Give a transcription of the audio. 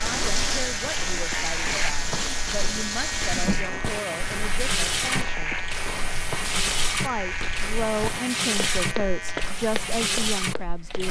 I don't care what you were fighting about, but you must settle your quarrel in a different fashion. Fight, grow, and change their coats, just as the young crabs do.